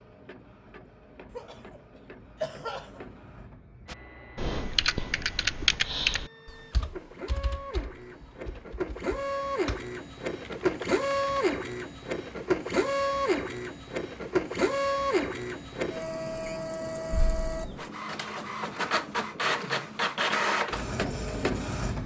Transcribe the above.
(no speech)